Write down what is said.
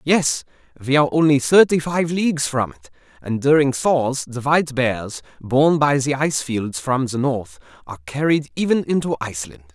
Yes, we are only 35 leagues from it, and during thaws the white bears, borne by the ice fields from the north, are carried even into Iceland.